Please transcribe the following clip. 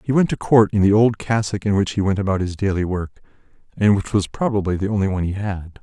He went to court in the old cassock in which he went about his daily work, and which was probably the only one he had.